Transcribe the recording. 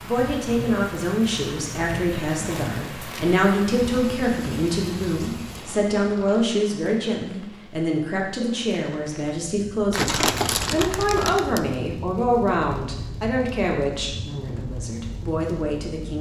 Boyd had taken off his own shoes after he passed the guard, and now he tiptoed carefully into the room, set down the royal shoes very gently, and then crept to the chair where His Majesty's clothes were. Then climb over me, or go around. I don't care which, murmured the wizard. Boy the way to the king